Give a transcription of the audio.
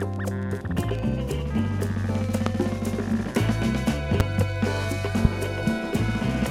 (no speech)